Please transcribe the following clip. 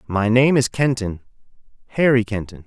My name is Kenton. Harry Kenton.